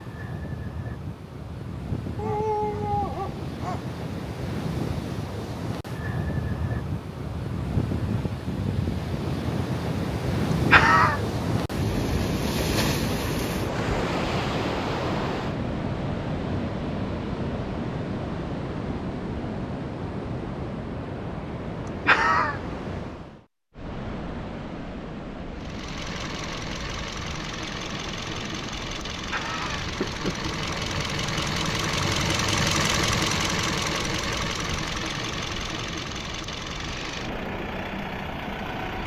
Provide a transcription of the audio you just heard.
(no speech)